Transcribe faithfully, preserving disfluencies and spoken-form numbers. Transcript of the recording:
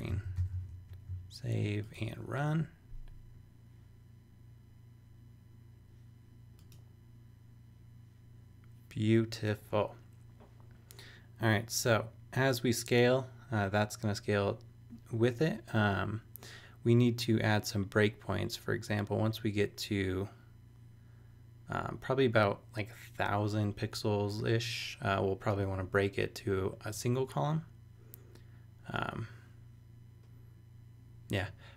Save and run. Beautiful. All right, so as we scale, uh, that's going to scale with it. Um, we need to add some breakpoints. For example, once we get to um, probably about like a thousand pixels-ish, uh, we'll probably want to break it to a single column. Um, yeah,